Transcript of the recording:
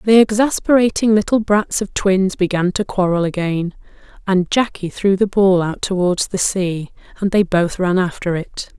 The exasperating little brats of twins began to quarrel again, and Jackie threw the ball out towards the sea, and they both ran after it.